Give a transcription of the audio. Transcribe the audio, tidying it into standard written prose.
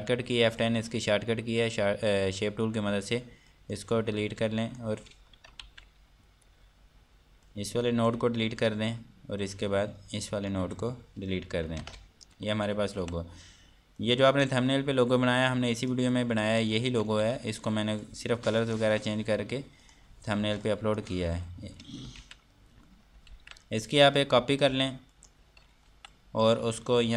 Shortcut की F10 इसकी shortcut की है शेप टूल की मदद से। इसको डिलीट कर लें और इस वाले नोड को डिलीट कर दें और इसके बाद इस वाले नोड को डिलीट कर दें। ये हमारे पास लोगो, ये जो आपने थंबनेल पे लोगो बनाया हमने इसी वीडियो में बनाया है, यही लोगो है। इसको मैंने सिर्फ कलर्स वगैरह चेंज करके थंबनेल पे अपलोड किया है। इसकी आप एक कॉपी कर लें और उसको